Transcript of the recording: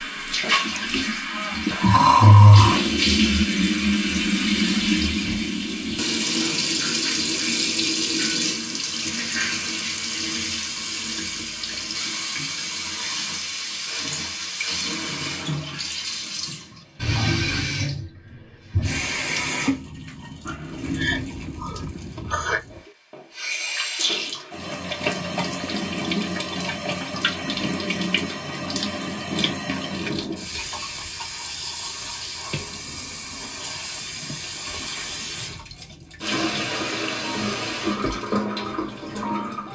(no speech)